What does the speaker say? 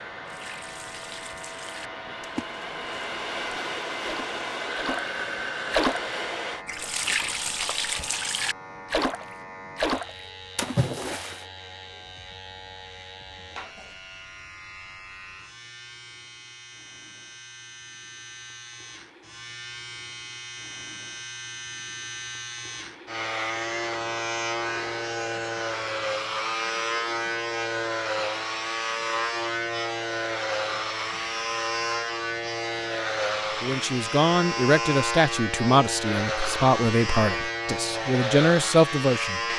When she was gone, erected a statue to Modesty in the spot where they parted. With a generous self-devotion,